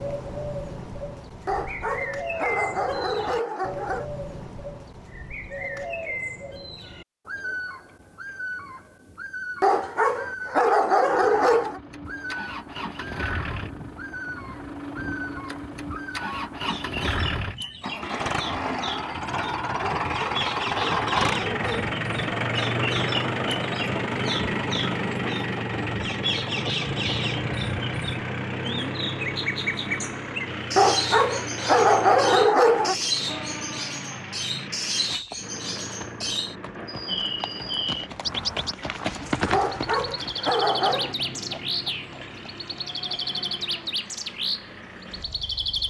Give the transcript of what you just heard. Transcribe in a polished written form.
(no speech)